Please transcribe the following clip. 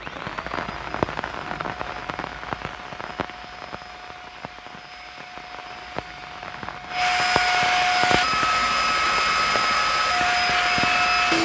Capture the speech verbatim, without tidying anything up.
(no speech)